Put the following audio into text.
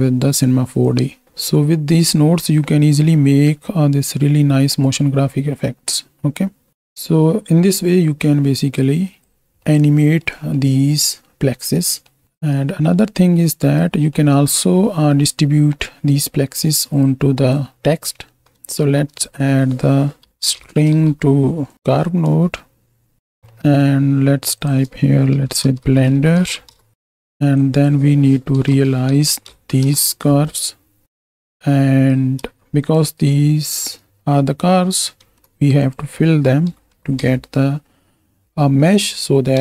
with the Cinema 4D. So with these nodes you can easily make this really nice motion graphic effects. Okay, so in this way you can basically animate these plexes. And another thing is that you can also distribute these plexes onto the text. So let's add the string to carve node, and let's type here, let's say Blender, and then we need to realize these curves. And because these are the curves, we have to fill them to get the mesh so that